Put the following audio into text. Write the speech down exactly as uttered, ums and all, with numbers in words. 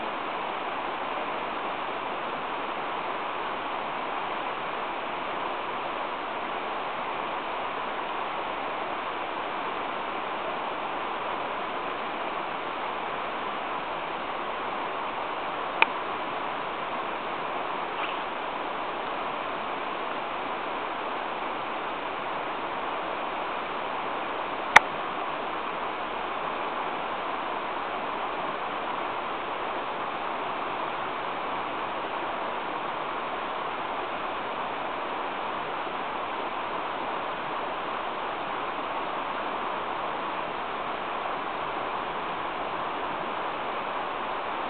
(no speech)